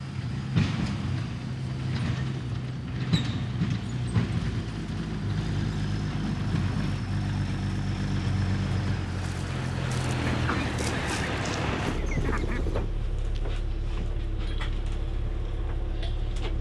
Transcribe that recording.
(no speech)